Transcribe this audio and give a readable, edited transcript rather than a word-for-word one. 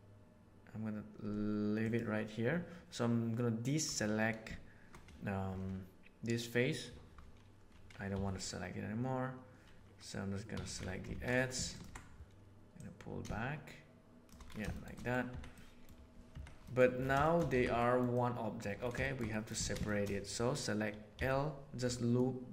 I'm gonna leave it right here. So I'm gonna deselect this face. I don't want to select it anymore. So I'm just gonna select the edge and pull back. Yeah, like that. But now they are one object. Okay, we have to separate it. So select L, just loop